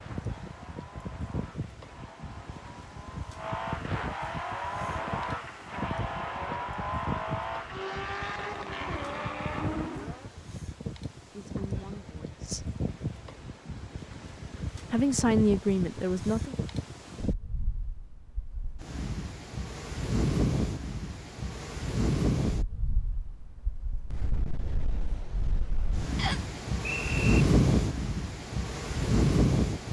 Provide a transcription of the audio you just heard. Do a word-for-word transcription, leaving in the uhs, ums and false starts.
Having signed the agreement, there was nothing...